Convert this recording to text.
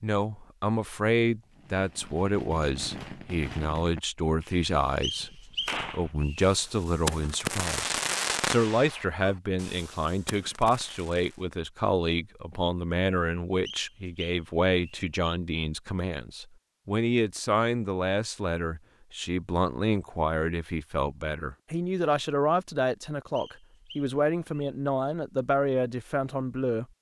No, I'm afraid that's what it was, he acknowledged. Dorothy's eyes opened just a little in surprise. Sir Leicester had been inclined to expostulate with his colleague upon the manner in which he gave way to John Dene's commands. When he had signed the last letter, she bluntly inquired if he felt better. He knew that I should arrive today at 10 o'clock. He was waiting for me at 9 at the Barrière de Fontainebleau.